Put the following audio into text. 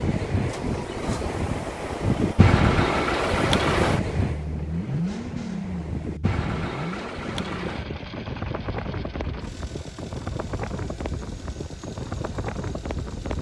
(no speech)